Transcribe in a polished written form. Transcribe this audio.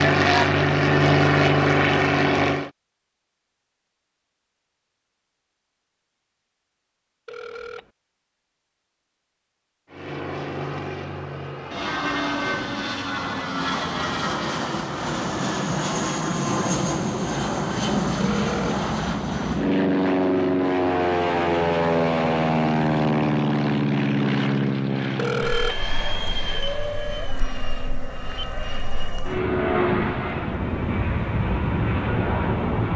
(no speech)